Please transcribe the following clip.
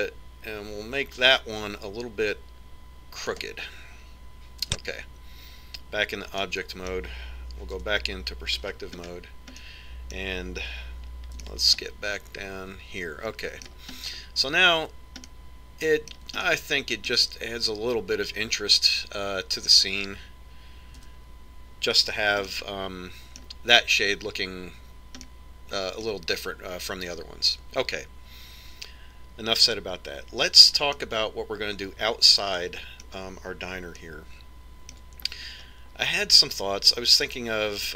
and we'll make that one a little bit crooked. Okay, back in the object mode, we'll go back into perspective mode, and let's get back down here. Okay, so now I think it just adds a little bit of interest to the scene, just to have that shade looking a little different from the other ones. Okay, enough said about that. Let's talk about what we're going to do outside our diner here. I had some thoughts. I was thinking of